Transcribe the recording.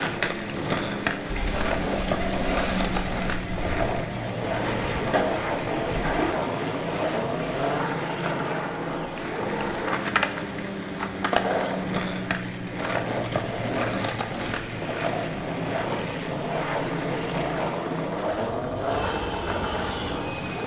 (no speech)